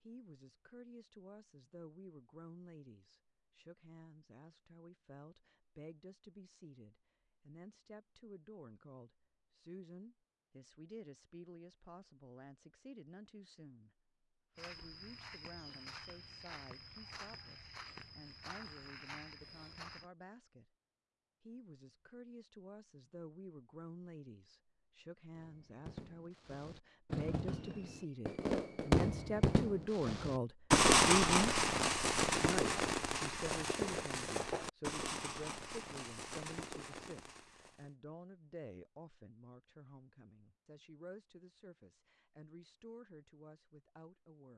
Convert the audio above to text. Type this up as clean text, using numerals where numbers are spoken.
He was as courteous to us as though we were grown ladies, shook hands, asked how we felt, begged us to be seated, and then stepped to a door and called, "Susan." This we did as speedily as possible, and succeeded none too soon. For as we reached the ground on the safe side, he stopped us, and angrily demanded the contents of our basket. He was as courteous to us as though we were grown ladies, shook hands, asked how we felt, begged us to be seated, and then stepped to a door and called, "Susan." Right, he set her shoes on so that she could dress quickly when somebody took a sip, and dawn of day often marked her homecoming, as she rose to the surface and restored her to us without a word.